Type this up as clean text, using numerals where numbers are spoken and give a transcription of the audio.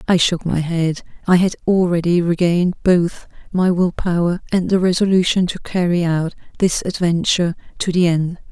I shook my head. I had already regained both my willpower and the resolution to carry out this adventure to the end.